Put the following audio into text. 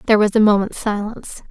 There was a moment's silence.